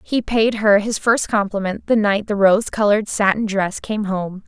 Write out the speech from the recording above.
He paid her his first compliment the night the rose-colored satin dress came home.